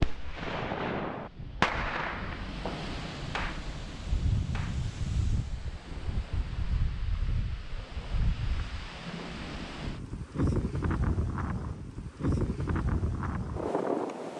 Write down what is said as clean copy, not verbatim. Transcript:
(no speech)